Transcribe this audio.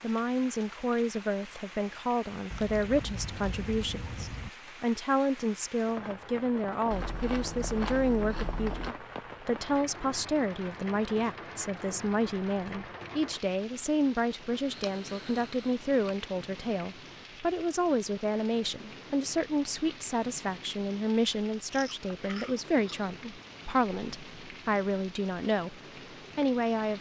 The mines and quarries of earth have been called on for their richest contributions, and talent and skill have given their all to produce this enduring work of beauty that tells posterity of the mighty acts of this mighty man. Each day the same bright British damsel conducted me through and told her tale, but it was always with animation, and a certain sweet satisfaction in her mission and starched apron that was very charming. Parliament? I really do not know. Anyway, I have